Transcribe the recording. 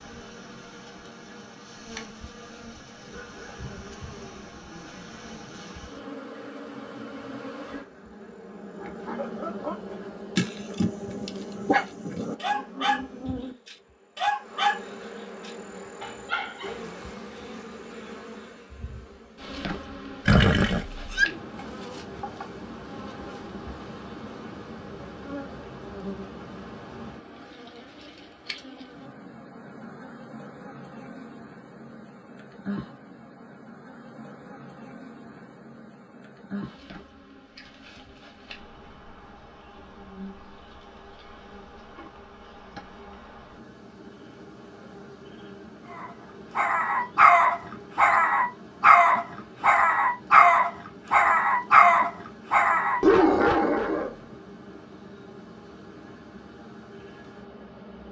(no speech)